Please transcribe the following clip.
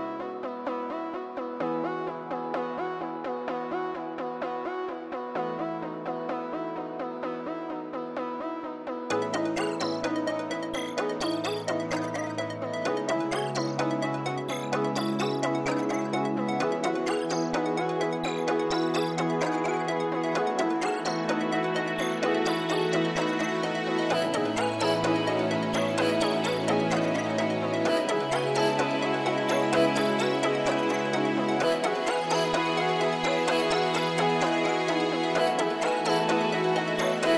(no speech)